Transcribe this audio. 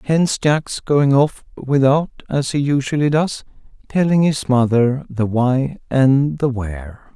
hence Jack's going off without, as he usually does, telling his mother the why and the where.